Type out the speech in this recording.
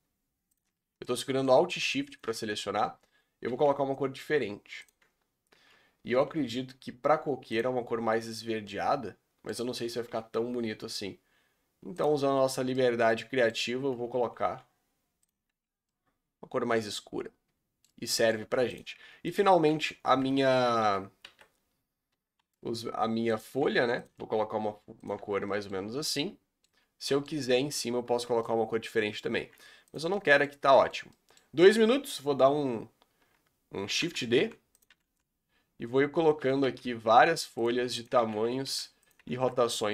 Eu estou segurando Alt Shift para selecionar. Eu vou colocar uma cor diferente. E eu acredito que para coqueiro é uma cor mais esverdeada, mas eu não sei se vai ficar tão bonito assim. Então, usando a nossa liberdade criativa, eu vou colocar uma cor mais escura. E serve pra gente. E finalmente, a minha folha, né? Vou colocar uma cor mais ou menos assim. Se eu quiser em cima, eu posso colocar uma cor diferente também. Mas eu não quero, aqui tá ótimo. 2 minutos, vou dar um Shift D. E vou ir colocando aqui várias folhas de tamanhos e rotações